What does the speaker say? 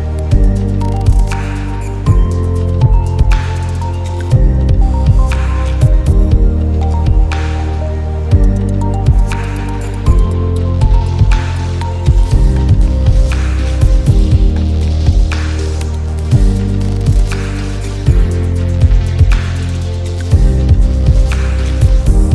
(no speech)